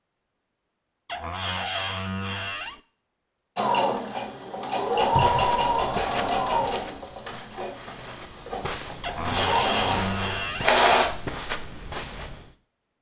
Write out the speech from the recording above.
(no speech)